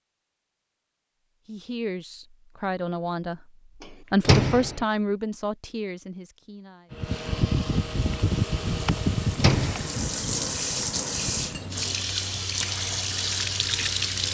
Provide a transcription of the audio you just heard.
"He hears," cried Onawandah, and for the first time Reuben saw tears in his keen eyes.